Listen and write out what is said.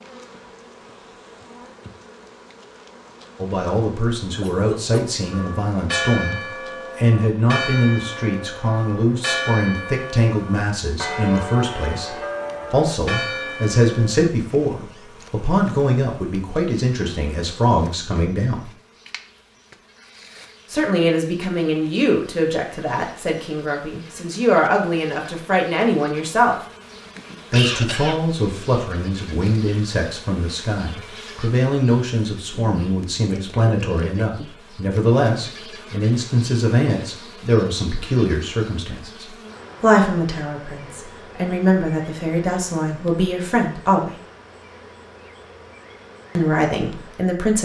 By all the persons who were out sightseeing in the violent storm, and had not been in the streets crawling loose or in thick tangled masses in the first place. Also, as has been said before, a pond going up would be quite as interesting as frogs coming down. Certainly it is becoming in you to object to that, said King Grumpy, since you are ugly enough to frighten anyone yourself. As to falls or flutterings of winged insects from the sky, prevailing notions of swarming would seem explanatory enough. Nevertheless, in instances of ants, there are some peculiar circumstances. Fly from the tower, Prince, and remember that the fairy Dasloin will be your friend always. And writhing, and the Prince